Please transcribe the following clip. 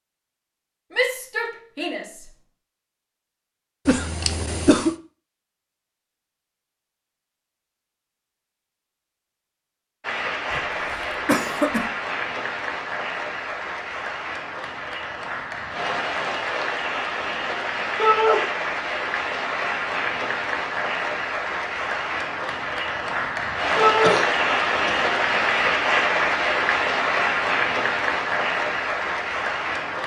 Mr. Penis.